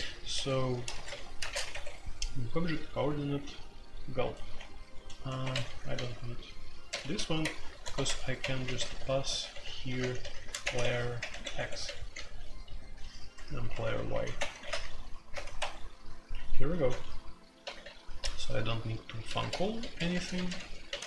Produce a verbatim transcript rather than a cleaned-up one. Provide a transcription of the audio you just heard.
So object coordinate go. Uh, I don't need this one because I can just pass here player X and player Y. Here we go. So I don't need to funcall anything.